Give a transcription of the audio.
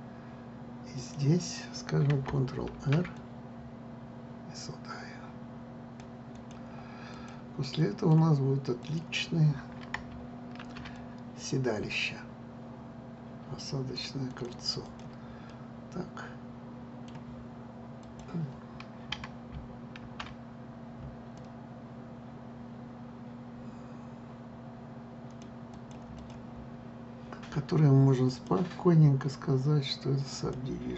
И здесь скажем Ctrl-R и сюда. После этого у нас будут отличные седалища. Осадочное кольцо. Так. Которые мы можем спокойненько сказать, что это Subdivision.